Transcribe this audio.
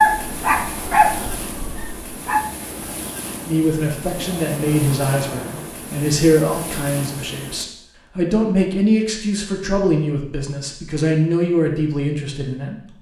Me with an affection that made his eyes burn, and his hair all kinds of shapes. I don't make any excuse for troubling you with business, because I know you are deeply interested in it.